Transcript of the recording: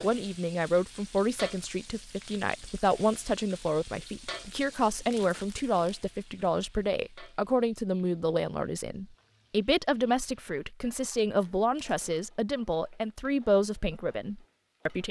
One evening, I rode from 42nd Street to 59th without once touching the floor with my feet. The cure costs anywhere from $2 to $50 per day, according to the mood the landlord is in. A bit of domestic fruit consisting of blonde tresses, a dimple, and 3 bows of pink ribbon. Reputation.